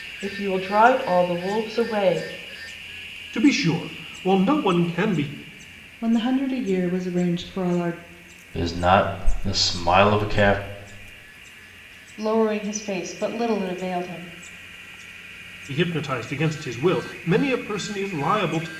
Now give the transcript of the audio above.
if you will drive all the wolves away. To be sure, while no one can be. When the 100 a year was arranged for all our... Is not the smile of a calf. Lowering his face, but little it availed him. Hypnotized against his will, many a person is liable to...